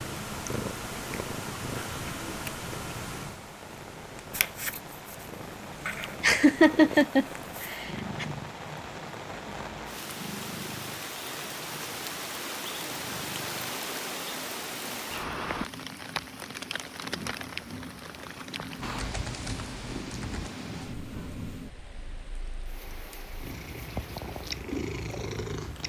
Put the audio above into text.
(no speech)